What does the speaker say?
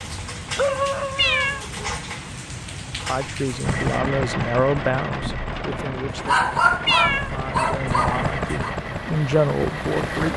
5 trees beyond those narrow bounds within which the monarchy in general bore great